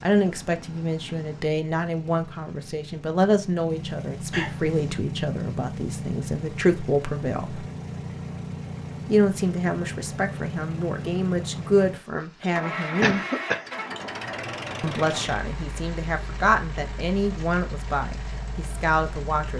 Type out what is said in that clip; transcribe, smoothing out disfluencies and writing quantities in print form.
I don't expect to convince you in a day, not in one conversation, but let us know each other and speak freely to each other about these things, and the truth will prevail. You don't seem to have much respect for him, nor gain much good from having him in. Bloodshot, and he seemed to have forgotten that anyone was by. He scowled at the watchers